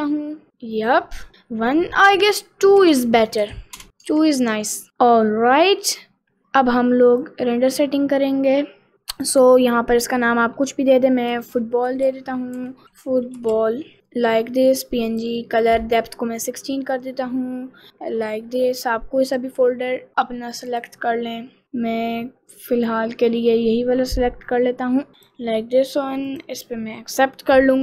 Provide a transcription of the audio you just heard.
Yup, 1. I guess 2 is better. 2 is nice. Alright, अब हम लोग रेंडर सेटिंग करेंगे. सो यहाँ पर इसका नाम आप कुछ भी दे दें. मैं फुटबॉल दे देता हूँ. Football like this. PNG colour depth को मैं 16 कर देता हूँ लाइक दिस. आप कोई सा भी फोल्डर अपना सेलेक्ट कर लें. मैं फ़िलहाल के लिए यही वाला सेलेक्ट कर लेता हूँ लाइक दिस वन. इस पर मैं एक्सेप्ट कर लूँगा.